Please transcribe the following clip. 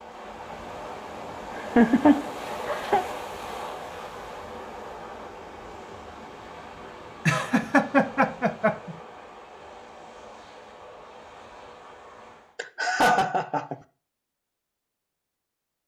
(no speech)